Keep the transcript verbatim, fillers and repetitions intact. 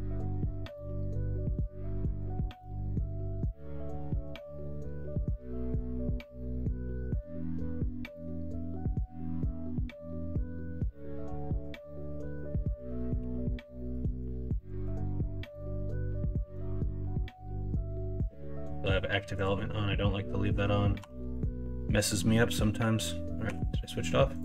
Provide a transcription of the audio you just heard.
I have active element on. I don't like to leave that on. Messes me up sometimes. All right, did I switch it off?